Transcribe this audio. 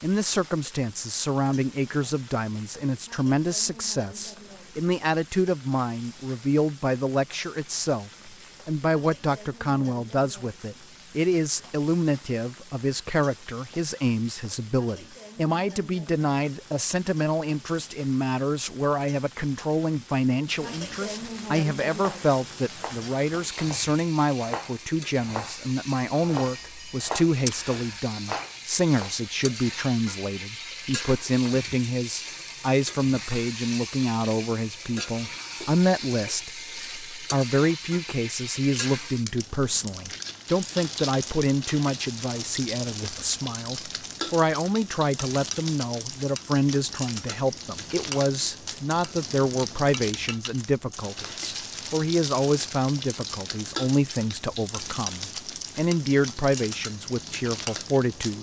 In the circumstances surrounding Acres of Diamonds and its tremendous success, in the attitude of mind revealed by the lecture itself, and by what Dr. Conwell does with it, it is illuminative of his character, his aims, his ability. Am I to be denied a sentimental interest in matters where I have a controlling financial interest? I have ever felt that the writers concerning my life were too generous and that my own work was too hastily done. Singers, it should be translated. He puts in, lifting his eyes from the page and looking out over his people. On that list are very few cases he has looked into personally. Don't think that I put in too much advice, he added with a smile, for I only try to let them know that a friend is trying to help them. It was not that there were privations and difficulties, for he has always found difficulties only things to overcome, and endured privations with cheerful fortitude.